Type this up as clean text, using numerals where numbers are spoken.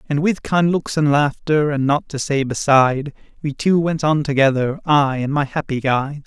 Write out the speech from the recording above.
And with kind looks and laughter, and naught to say beside, we two went on together, I and my happy guide.